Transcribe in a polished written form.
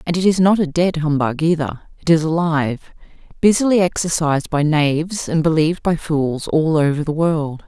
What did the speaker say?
And it is not a dead humbug either. It is alive, busily exercised by knaves and believed by fools all over the world.